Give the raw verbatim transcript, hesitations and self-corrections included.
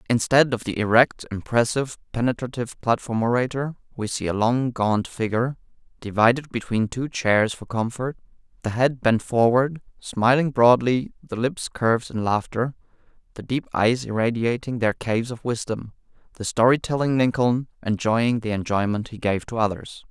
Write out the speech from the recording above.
Instead of the erect, impressive, penetrative platform orator, we see a long, gaunt figure, divided between two chairs for comfort, the head bent forward, smiling broadly, the lips curved in laughter, the deep eyes irradiating their caves of wisdom, the storytelling Lincoln enjoying the enjoyment he gave to others.